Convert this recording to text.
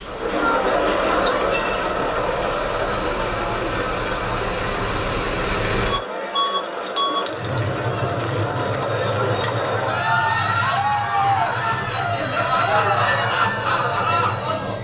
(no speech)